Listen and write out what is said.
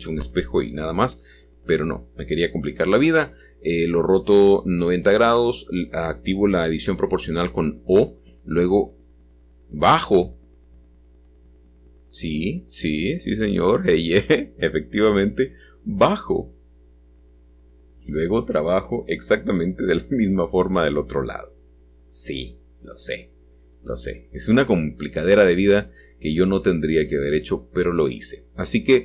un espejo y nada más, pero no, me quería complicar la vida. Lo roto 90 grados, activo la edición proporcional con O, luego bajo. Sí señor, efectivamente, bajo. Y luego trabajo exactamente de la misma forma del otro lado. Sí, lo sé. Es una complicadera de vida que yo no tendría que haber hecho, pero lo hice. Así que